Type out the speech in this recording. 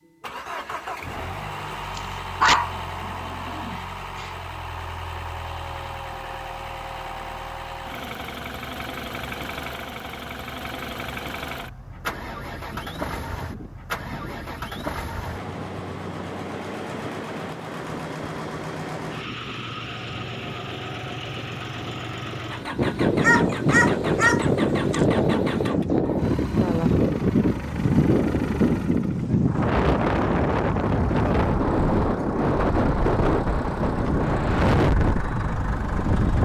(no speech)